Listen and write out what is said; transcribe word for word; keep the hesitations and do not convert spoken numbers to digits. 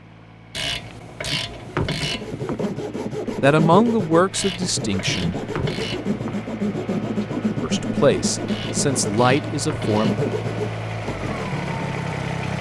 that among the works of distinction, first place, since light is a form